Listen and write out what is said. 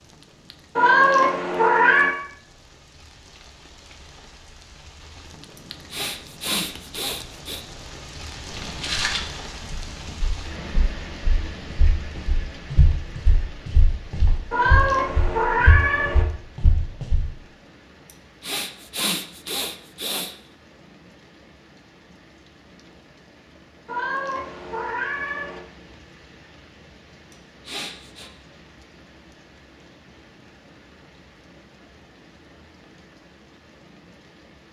(no speech)